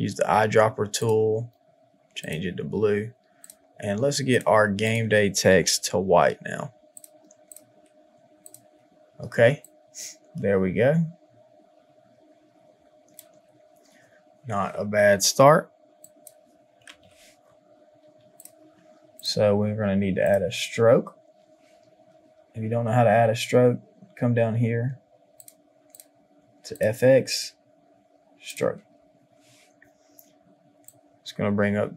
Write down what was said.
use the eyedropper tool, change it to blue. And let's get our game day text to white now. Okay, there we go. Not a bad start. So we're going to need to add a stroke. If you don't know how to add a stroke, come down here to FX, stroke. It's going to bring up